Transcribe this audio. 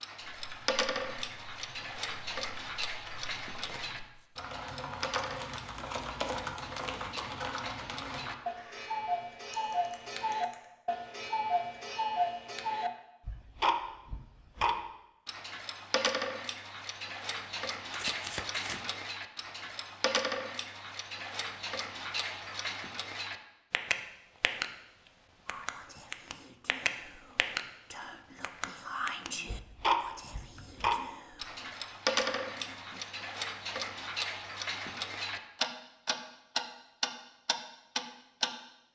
(no speech)